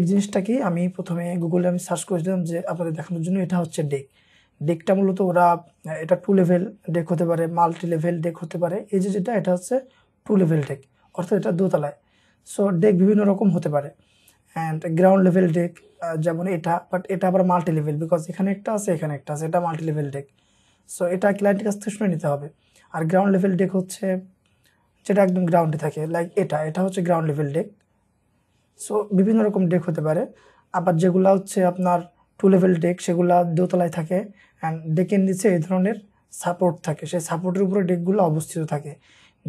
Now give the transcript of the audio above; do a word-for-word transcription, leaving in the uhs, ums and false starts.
জিনিসটা কি, আমি প্রথমে গুগলে আমি সার্চ করেছিলাম যে আপনাদের দেখানোর জন্য। এটা হচ্ছে ডেক। ডেকটা মূলত ওরা এটা টু লেভেল ডেক হতে পারে, মাল্টি লেভেল ডেক হতে পারে। এই যে যেটা এটা হচ্ছে টু লেভেল ডেক, অর্থাৎ এটা দোতলায়। সো ডেক বিভিন্ন রকম হতে পারে, অ্যান্ড গ্রাউন্ড লেভেল ডেক যেমন এটা, বাট এটা আবার মাল্টি লেভেল, বিকজ এখানে একটা আছে এখানে একটা আছে, এটা মাল্টি লেভেল ডেক। সো এটা ক্লায়েন্টের কাছ থেকে শুনে নিতে হবে। আর গ্রাউন্ড লেভেল ডেক হচ্ছে যেটা একদম গ্রাউন্ডে থাকে, লাইক এটা এটা হচ্ছে গ্রাউন্ড লেভেল ডেক। সো বিভিন্ন রকম ডেক হতে পারে। আবার যেগুলো হচ্ছে আপনার টু লেভেল ডেক সেগুলো দোতলায় থাকে, অ্যান্ড ডেকের নিচে এই ধরনের সাপোর্ট থাকে, সেই সাপোর্টের উপরে ডেকগুলো অবস্থিত থাকে।